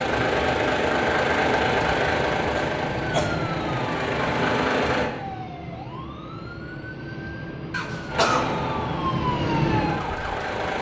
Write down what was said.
(no speech)